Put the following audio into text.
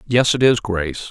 Yes, it is grace.